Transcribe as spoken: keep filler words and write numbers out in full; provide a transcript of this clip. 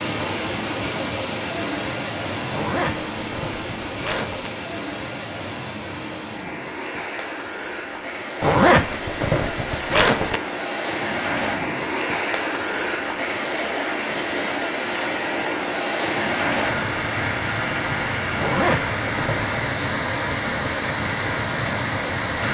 (no speech)